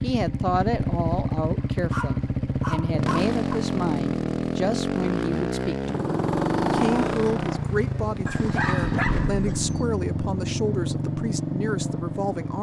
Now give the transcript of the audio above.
He had thought it all out carefully, and had made up his mind just when he would speak to her. Cain hurled his great body through the air, landing squarely upon the shoulders of the priest nearest the revolving arm.